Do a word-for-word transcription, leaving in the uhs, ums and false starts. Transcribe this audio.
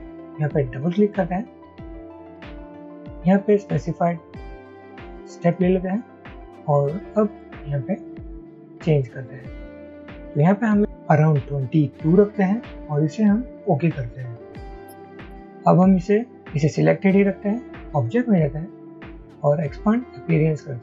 यहाँ पे double click करना है, यहाँ पे स्पेसिफाइड स्टेप ले लेते हैं और अब यहाँ पे चेंज करते हैं। तो यहाँ पे हम अराउंड बाईस रखते हैं और इसे हम ओके करते हैं। अब हम इसे इसे सिलेक्टेड ही रखते हैं, ऑब्जेक्ट में जाते हैं और एक्सपांड अपीयरेंस करते हैं।